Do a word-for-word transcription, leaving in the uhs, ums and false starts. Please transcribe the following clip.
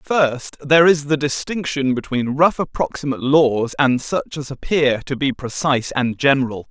First, there is the distinction between rough approximate laws and such as appear to be precise and general.